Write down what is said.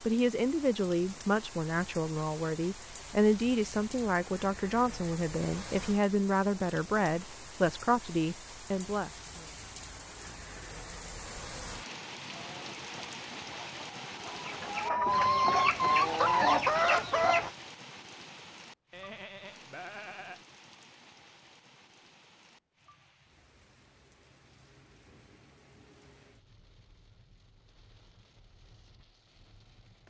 but he is individually much more natural than Allworthy, and indeed is something like what Dr. Johnson would have been if he had been rather better bred, less crotchety, and blessed.